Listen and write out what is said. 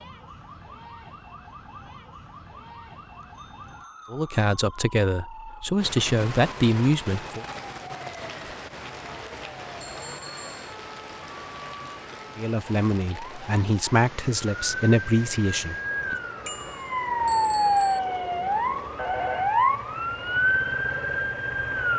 All the cards up together so as to show that the amusement of lemonade, and he smacked his lips in appreciation.